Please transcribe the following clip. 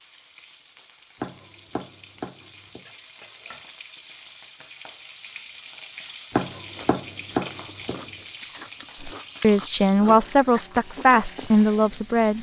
His chin, while several stuck fast in the loaves of bread.